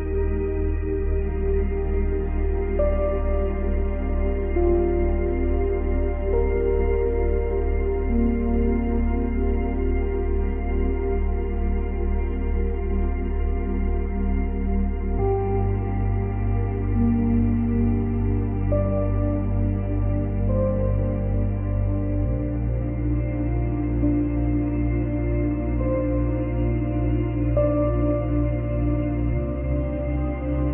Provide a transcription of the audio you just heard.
(no speech)